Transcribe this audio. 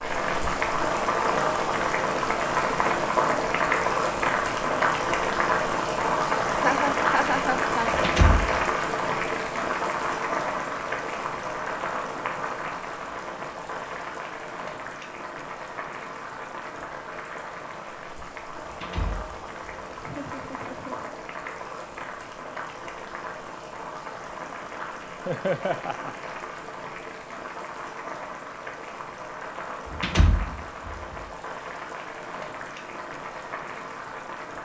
(no speech)